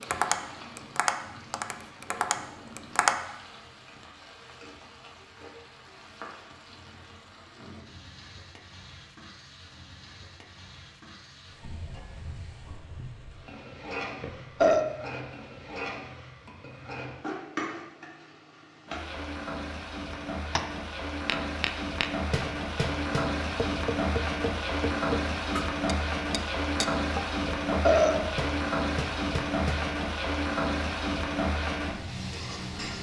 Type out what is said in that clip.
(no speech)